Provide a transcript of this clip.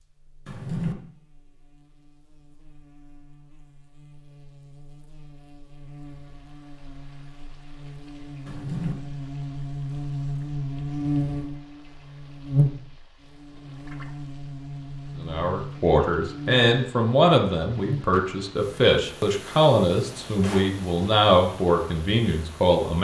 Quarters, and from one of them we purchased a fish. English colonists, whom we will now, for convenience, call